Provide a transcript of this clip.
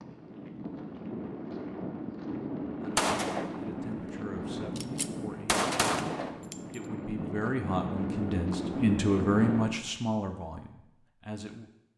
At a temperature of 74 it would be very hot when condensed into a very much smaller volume, as it